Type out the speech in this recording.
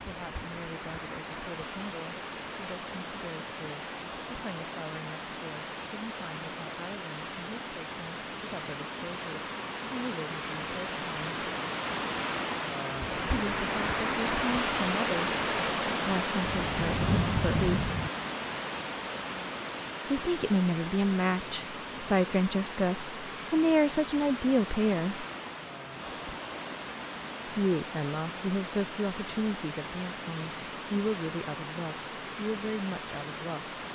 perhaps merely regarded as a sort of symbol, suggests Mr. Beresford, with plenty of flowering left for, signifying that Mark Ireland, in his person, is at their disposal, only waiting for an approach time. "It is the fact that she has promised her mother," laughed Hunter Spragg somewhat curtly. "Do you think it may never be a match?" sighed Francesca, "when they are such an ideal pair?" "You, Emma, you have so few opportunities of dancing. You are really out of luck. You are very much out of luck.